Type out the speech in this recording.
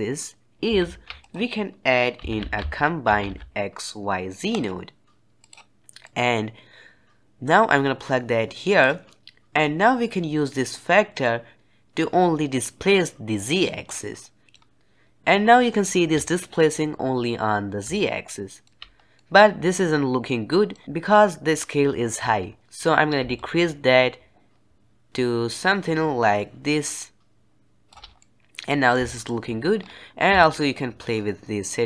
this is we can add in a combined XYZ node. And now I'm going to plug that here, and now we can use this factor to only displace the z-axis. And now you can see this displacing only on the z-axis. But this isn't looking good because the scale is high. So I'm going to decrease that to something like this. And now this is looking good. And also you can play with this